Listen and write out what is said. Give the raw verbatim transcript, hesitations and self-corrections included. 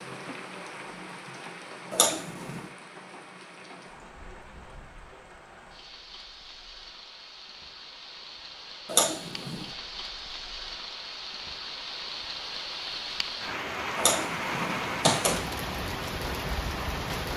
(no speech)